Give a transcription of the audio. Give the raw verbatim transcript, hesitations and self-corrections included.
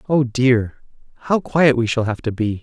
Oh dear, how quiet we shall have to be.